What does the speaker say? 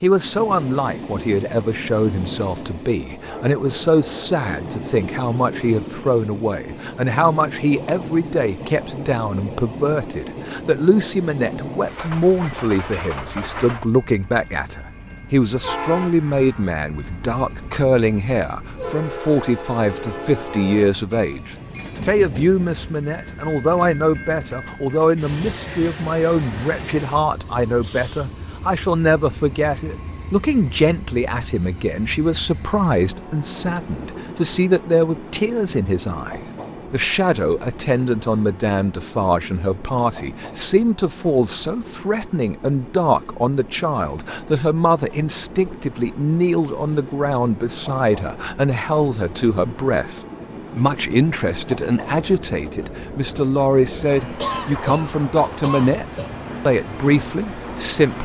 He was so unlike what he had ever shown himself to be, and it was so sad to think how much he had thrown away, and how much he every day kept down and perverted, that Lucy Manette wept mournfully for him as he stood looking back at her. He was a strongly made man with dark curling hair, from 45 to 50 years of age. Say of you, Miss Manette, and although I know better, although in the mystery of my own wretched heart I know better, I shall never forget it. Looking gently at him again, she was surprised and saddened to see that there were tears in his eyes. The shadow attendant on Madame Defarge and her party seemed to fall so threatening and dark on the child that her mother instinctively kneeled on the ground beside her and held her to her breast. Much interested and agitated, Mr. Lorry said, "You come from Dr. Manette?" Say it briefly, simply.